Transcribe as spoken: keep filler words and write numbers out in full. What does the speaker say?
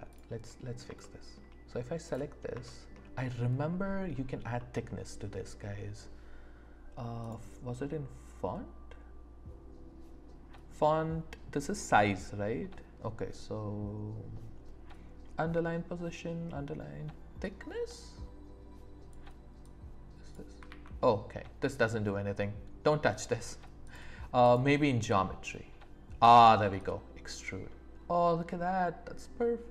Let's, let's fix this. So if I select this, I remember you can add thickness to this, guys. Uh, was it in font? Font, this is size, right? Okay, so underline position, underline thickness. Is this? Oh, okay, this doesn't do anything. Don't touch this. Uh, maybe in geometry. Ah, there we go. Extrude. Oh, look at that. That's perfect.